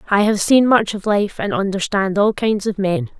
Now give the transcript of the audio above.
I have seen much of life and understand all kinds of men.